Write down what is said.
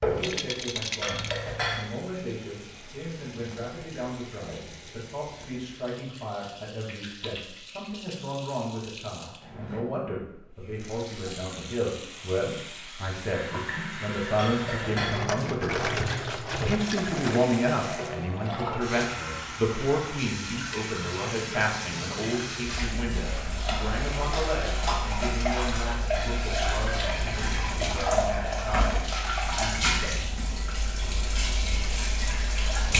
Went rapidly down the drive, the top speed striking fire at every step. Something has gone wrong with the car, and no wonder. The way Halsey went down the hill. Well, I said, when the silence became uncomfortable. Things seemed to be warming up. Anyone could prevent her. The poor queen beat open the rutted fastening of an old casement window, sprang upon the ledge, and giving me a last look of hard and